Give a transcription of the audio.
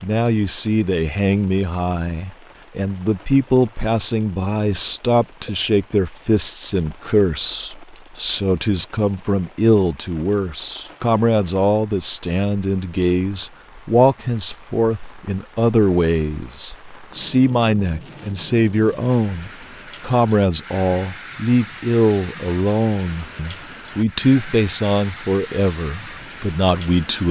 Now you see they hang me high, and the people passing by stop to shake their fists and curse. So 'tis come from ill to worse. Comrades all that stand and gaze, walk henceforth in other ways. See my neck and save your own. Comrades all, leave ill alone. We two face on forever, but not we two